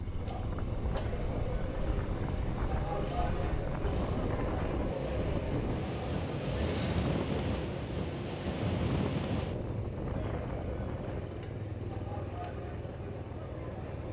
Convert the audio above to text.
(no speech)